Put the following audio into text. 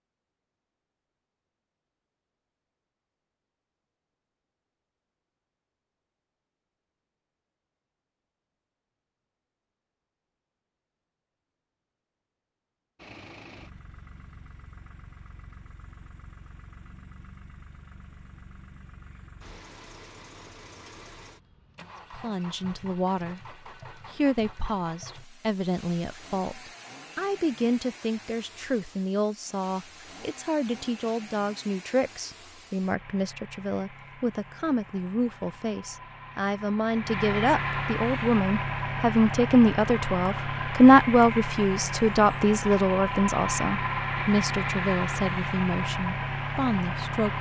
Plunge into the water. Here they paused, evidently at fault. I begin to think there's truth in the old saw. It's hard to teach old dogs new tricks, remarked Mr. Travilla, with a comically rueful face. I've a mind to give it up. The old woman, having taken the other 12, could not well refuse to adopt these little orphans also, Mr. Travilla said with emotion, fondly stroking